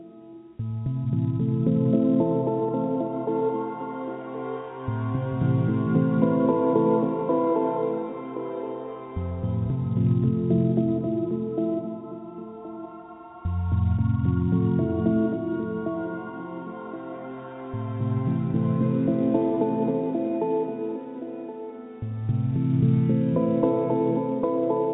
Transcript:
(no speech)